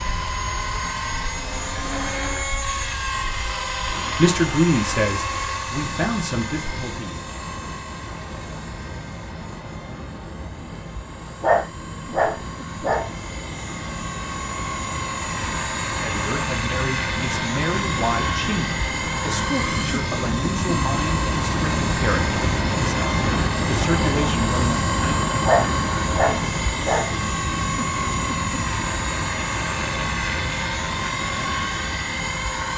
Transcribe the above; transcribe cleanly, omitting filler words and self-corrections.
Mr. Green says, "We found some difficulty." Edgar had married Miss Mary Y. Cheney, a schoolteacher of unusual mind and strength of character, besides the circulation running up the night.